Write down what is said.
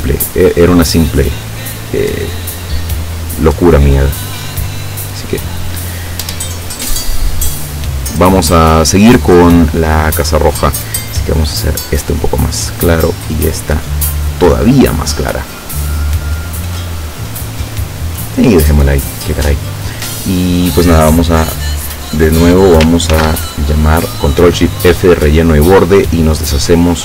era una simple locura mía. Así que vamos a seguir con la casa roja. Así que vamos a hacer este un poco más claro y esta todavía más clara. Y dejémosla ahí, que caray. Y pues nada, de nuevo vamos a llamar Control Shift F, relleno de borde, y nos deshacemos